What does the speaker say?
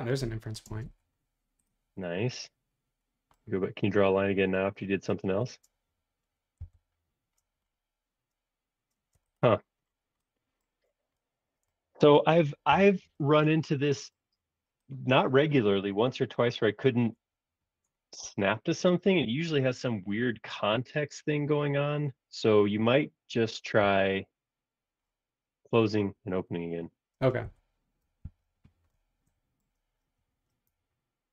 Oh, there's an inference point. Nice. Go back. Can you draw a line again now after you did something else? Huh. So I've run into this not regularly, once or twice, where I couldn't snap to something. It usually has some weird context thing going on. So you might just try closing and opening again. Okay.